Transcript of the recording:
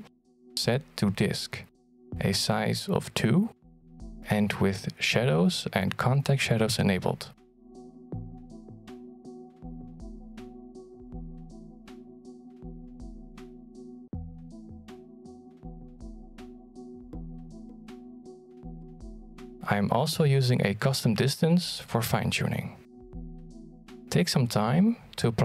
Set to disk, a size of 2, and with shadows and contact shadows enabled. I am also using a custom distance for fine-tuning. Take some time to apply